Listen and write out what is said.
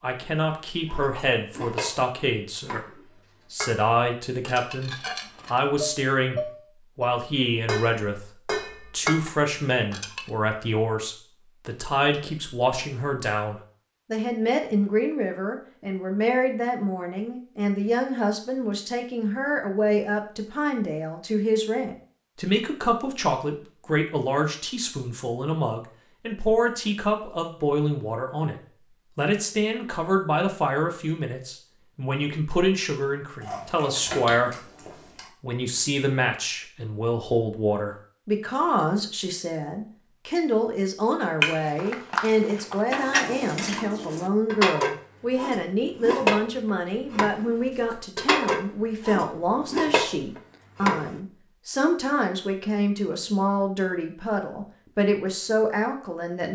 "I cannot keep her head for the stockade, sir," said I to the captain. I was steering, while he and Redruth, two fresh men, were at the oars. "The tide keeps washing her down." They had met in Green River, and were married that morning, and the young husband was taking her away up to Pinedale to his ranch. To make a cup of chocolate, grate a large teaspoonful in a mug, and pour a teacup of boiling water on it. Let it stand covered by the fire a few minutes, when you can put in sugar and cream. Tell us, Squire, when you see the match and will hold water. "Because," she said, "Kendall is on our way, and it's glad I am to help a lone girl. We had a neat little bunch of money, but when we got to town we felt lost as sheep. Sometimes we came to a small dirty puddle, but it was so alkaline that